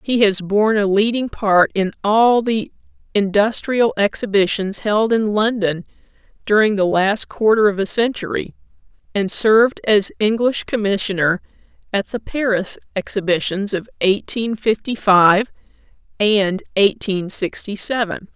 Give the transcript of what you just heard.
He has borne a leading part in all the industrial exhibitions held in London during the last quarter of a century, and served as English commissioner at the Paris exhibitions of 1855 and 1867.